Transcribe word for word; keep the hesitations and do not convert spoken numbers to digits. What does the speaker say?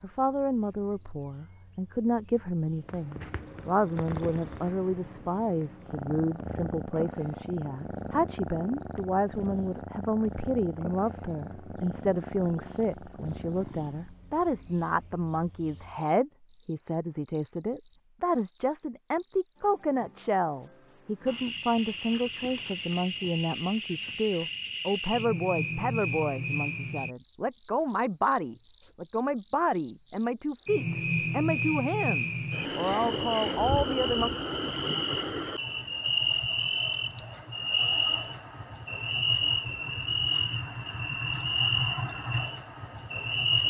Her father and mother were poor and could not give her many things. Rosamond would have utterly despised the rude, simple playthings she had. Had she been, the wise woman would have only pitied and loved her, instead of feeling sick when she looked at her. "That is not the monkey's head," he said as he tasted it. "That is just an empty coconut shell." He couldn't find a single trace of the monkey in that monkey stew. "Oh, peddler boy, peddler boy," the monkey shouted, "let go my body! Let go my body, and my two feet, and my two hands, or I'll call all the other monkeys."